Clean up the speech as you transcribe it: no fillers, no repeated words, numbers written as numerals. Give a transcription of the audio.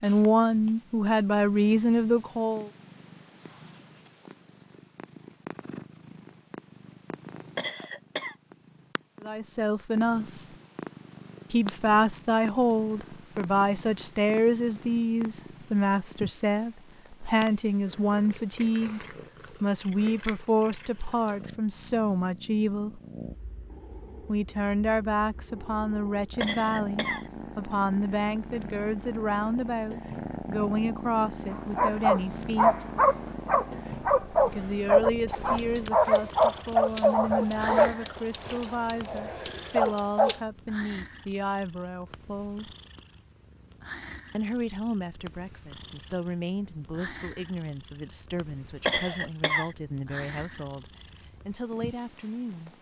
and one who had by reason of the cold thyself and us, keep fast thy hold, for by such stairs as these, the master said, panting as one fatigued, must we perforce depart from so much evil. We turned our backs upon the wretched valley, upon the bank that girds it round about, going across it without any speed. Because the earliest tears of lusty form, and in the manner of a crystal visor, fill all the cup beneath the eyebrow full. And hurried home after breakfast, and so remained in blissful ignorance of the disturbance which presently resulted in the Barry household, until the late afternoon,